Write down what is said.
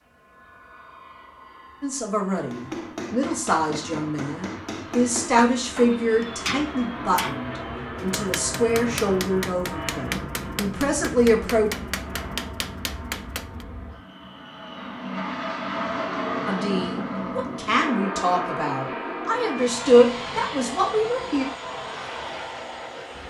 Of a ruddy, middle-sized young man, his stoutish figure tightly buttoned into a square-shouldered overcoat, he presently approached Dean. What can we talk about? I understood that was what we were here.